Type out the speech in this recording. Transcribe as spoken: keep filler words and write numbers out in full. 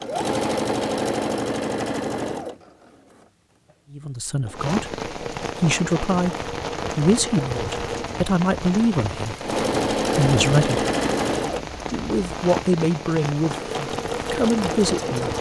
Even the Son of God? He should reply, "Who is he, Lord, that I might believe on him?" He was ready. "With what they may bring with them, come and visit me."